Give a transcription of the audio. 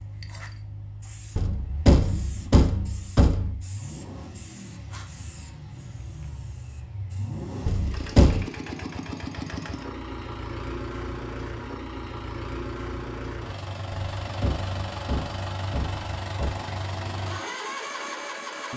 (no speech)